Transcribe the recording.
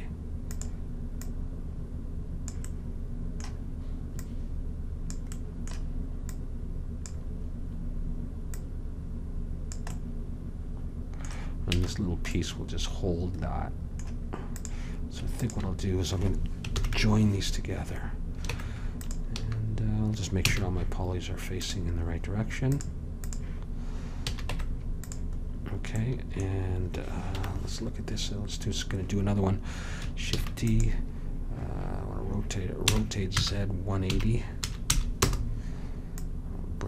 And this little piece will just hold that. So I think what I'll do is I'm going to join these together. And I'll just make sure all my polys are facing in the right direction. Okay, and let's look at this. So let's going to do another one. Shift D. I want to rotate Z 180.